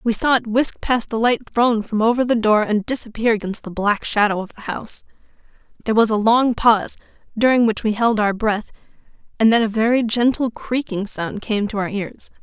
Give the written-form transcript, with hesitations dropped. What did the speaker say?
We saw it whisk past the light thrown from over the door and disappear against the black shadow of the house. There was a long pause, during which we held our breath, and then a very gentle creaking sound came to our ears.